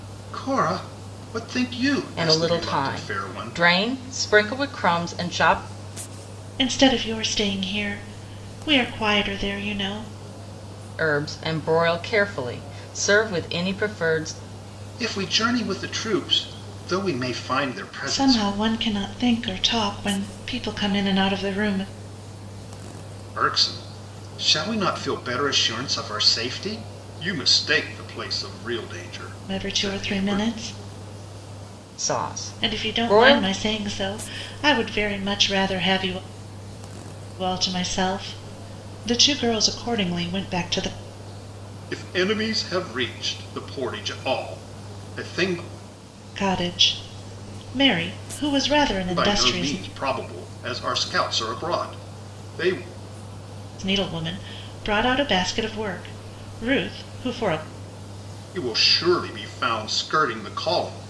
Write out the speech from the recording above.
Cora, what think you? And a little time. Drain, sprinkle with crumbs, and chop. Instead of your staying here, we are quieter there, you know. Herbs and broil carefully. Serve with any preferred. If we journey with the troops, though we may find their presence. Somehow one cannot think or talk when people come in and out of the room. Irksome. Shall we not feel better assurance of our safety? You mistake the place of real danger. Every 2 or 3 minutes. Sauce. And if you don't mind my saying so, I would very much rather have you all to myself. The 2 girls accordingly went back to the... If enemies have reached the portage at all, I think... Cottage. Mary, who was rather an industrious... By no means probable, as our scouts are abroad. They... Needlewoman brought out a basket of work. Ruth, who for a... It will surely be found skirting the column.